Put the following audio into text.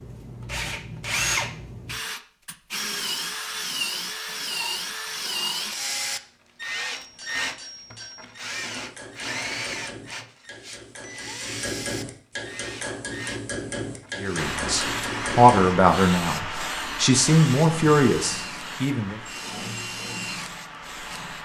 Earrings caught her about her now. She seemed more furious, even